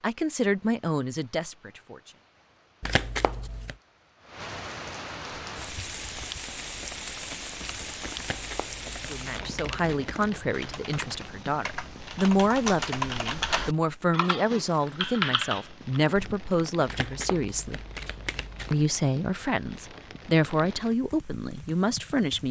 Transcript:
I considered my own as a desperate fortune. To a match so highly contrary to the interest of her daughter. The more I loved Amelia, the more firmly I resolved within myself never to propose love to her seriously. We, you say, are friends. Therefore I tell you openly, you must furnish me